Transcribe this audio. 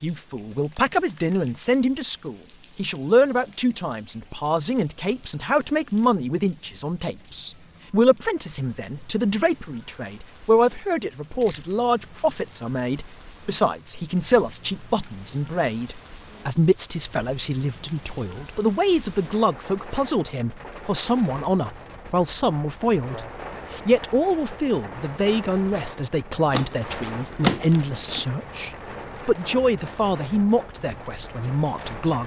You fool, we'll pack up his dinner and send him to school. He shall learn about 2 times and parsing and capes and how to make money with inches on tapes. We'll apprentice him then to the drapery trade, where I've heard it reported large profits are made. Besides, he can sell us cheap buttons and braid. As midst his fellows he lived and toiled, but the ways of the Glug folk puzzled him, for some won honour, while some were foiled. Yet all were filled with a vague unrest as they climbed their trees in an endless search. But Joy the father he mocked their quest when he marked a Glug.